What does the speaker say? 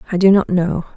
I do not know.